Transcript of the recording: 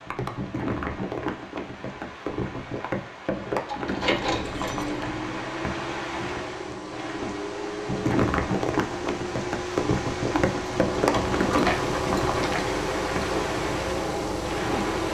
(no speech)